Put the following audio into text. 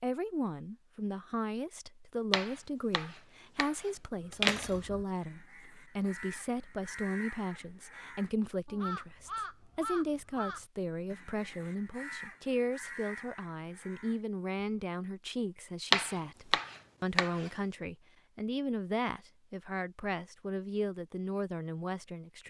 Everyone, from the highest to the lowest degree, has his place on the social ladder, and is beset by stormy passions and conflicting interests, as in Descartes' theory of pressure and impulsion. Tears filled her eyes and even ran down her cheeks as she sat on her own country, and even of that, if hard pressed, would have yielded the northern and western extremes.